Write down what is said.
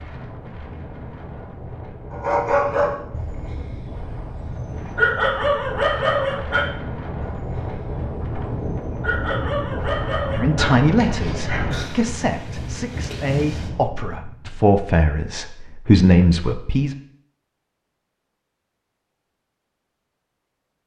They're in tiny letters. Cassette 6A Opera. 4 fairies, whose names were Peas.